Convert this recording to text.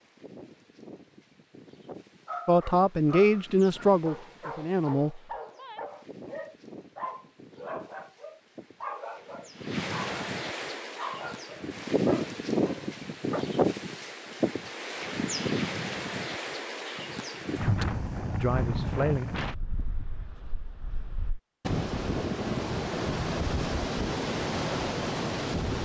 Saw Top engaged in a struggle with an animal. The driver's flailing.